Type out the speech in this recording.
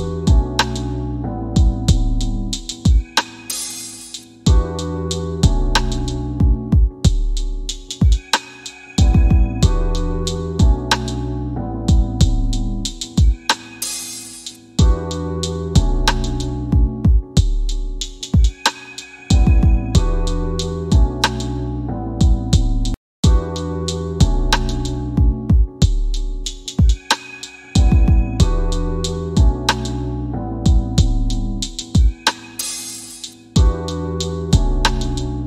(no speech)